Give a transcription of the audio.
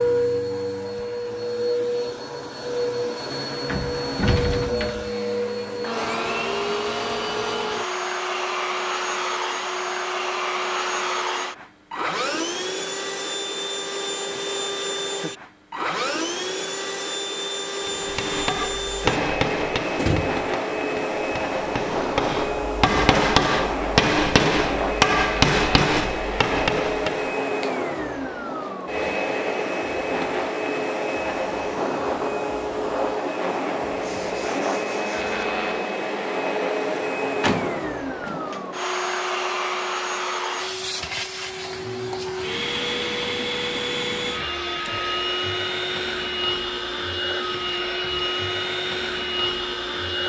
(no speech)